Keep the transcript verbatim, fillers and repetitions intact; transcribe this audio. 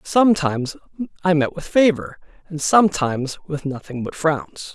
Sometimes I met with favor, and sometimes with nothing but frowns.